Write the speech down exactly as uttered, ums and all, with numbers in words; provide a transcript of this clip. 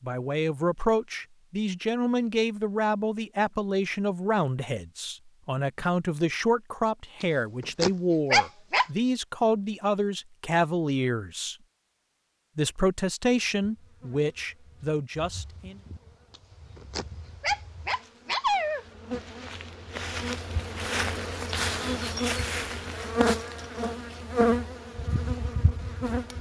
By way of reproach, these gentlemen gave the rabble the appellation of Roundheads, on account of the short-cropped hair which they wore. These called the others Cavaliers. This protestation, which, though just in...